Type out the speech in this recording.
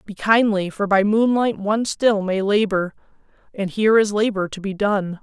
Be kindly, for by moonlight one still may labor, and here is labor to be done.